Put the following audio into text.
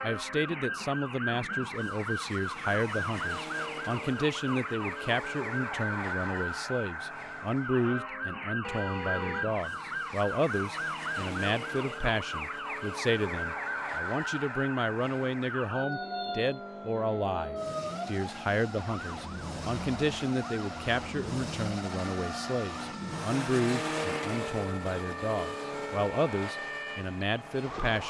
I have stated that some of the masters and overseers hired the hunters on condition that they would capture and return the runaway slaves, unbruised and untorn by their dogs, while others, in a mad fit of passion, would say to them, "I want you to bring my runaway nigger home, dead or alive." Steers hired the hunters on condition that they would capture and return the runaway slaves, unbruised and untorn by their dogs, while others, in a mad fit of passion,